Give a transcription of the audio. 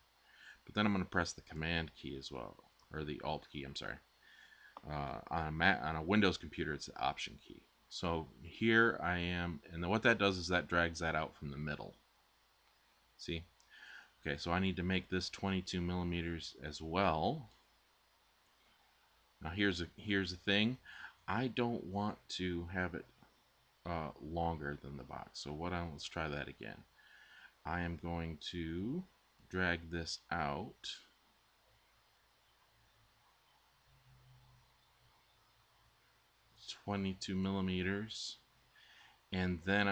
But then I'm going to press the Command key as well, or the Alt key, I'm sorry. On a Windows computer, it's the Option key. So here I am, and what that does is that drags that out from the middle. See? Okay, so I need to make this 22 millimeters as well. Now here's the thing. I don't want to have it longer than the box. So let's try that again. I am going to drag this out. It's 22 millimeters, and then